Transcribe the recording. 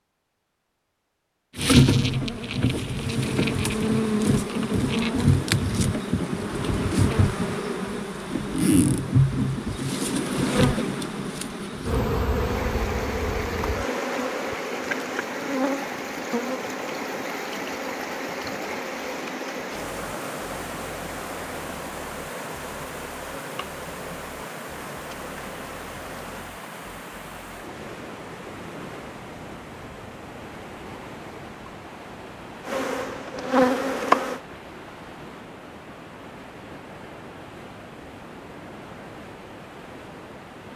(no speech)